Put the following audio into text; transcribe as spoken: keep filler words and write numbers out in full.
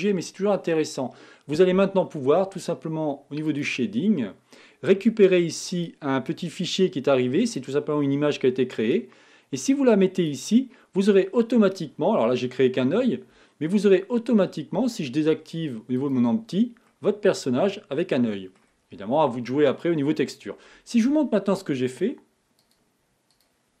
mais c'est toujours intéressant. Vous allez maintenant pouvoir, tout simplement, au niveau du shading, récupérer ici un petit fichier qui est arrivé. C'est tout simplement une image qui a été créée. Et si vous la mettez ici, vous aurez automatiquement, alors là j'ai créé qu'un œil, mais vous aurez automatiquement, si je désactive au niveau de mon empty, votre personnage avec un œil. Évidemment, à vous de jouer après au niveau texture. Si je vous montre maintenant ce que j'ai fait,